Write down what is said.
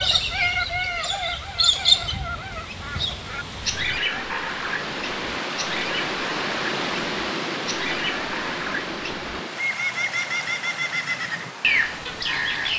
(no speech)